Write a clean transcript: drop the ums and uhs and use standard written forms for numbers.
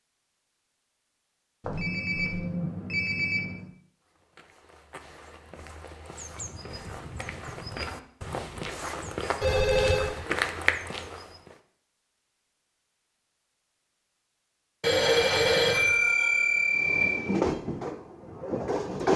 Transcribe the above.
(no speech)